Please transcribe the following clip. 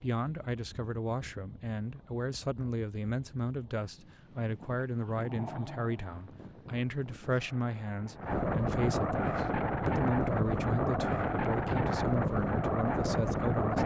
Beyond, I discovered a washroom, and, aware suddenly of the immense amount of dust I had acquired in the ride in from Tarrytown, I entered to freshen my hands and face at things. But the moment I rejoined the tube, a boy came to summon Werner to one of the sets out on the